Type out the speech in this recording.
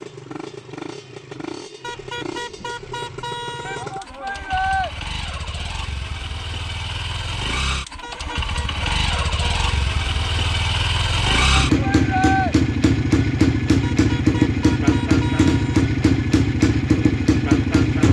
(no speech)